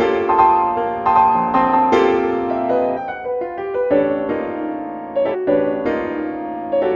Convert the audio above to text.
(no speech)